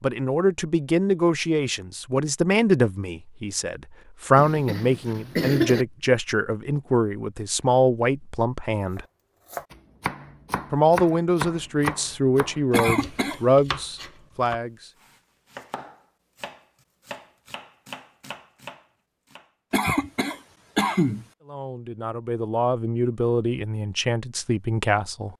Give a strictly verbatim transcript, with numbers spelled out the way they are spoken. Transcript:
But in order to begin negotiations, what is demanded of me? He said, frowning and making an energetic gesture of inquiry with his small, white, plump hand. From all the windows of the streets through which he rode, rugs, flags, alone did not obey the law of immutability in the enchanted sleeping castle.